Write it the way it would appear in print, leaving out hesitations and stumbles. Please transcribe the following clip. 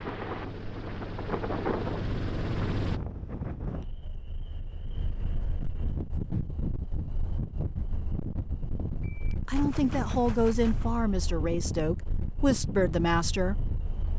"I don't think that hole goes in far, Mr. Raystoke," whispered the master.